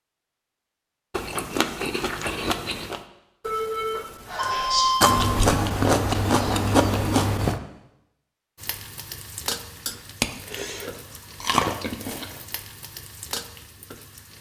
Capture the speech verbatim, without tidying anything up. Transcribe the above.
(no speech)